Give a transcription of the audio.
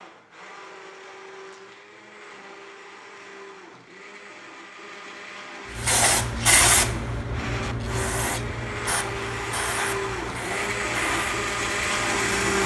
(no speech)